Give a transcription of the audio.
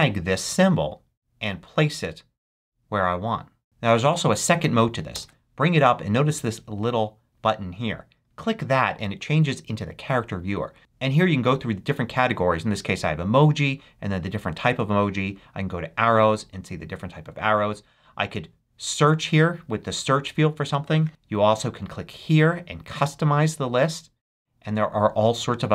drag this symbol and place it where I want. Now there's also a second mode to this. Bring it up and notice this little button here. Click that and it changes into the character viewer. And here you can go through the different categories. In this case I have emoji and then the different type of emoji. I can go to arrows and see the different type of arrows. I could search here with the search field for something. You also can click here and customize the list. And there are all sorts of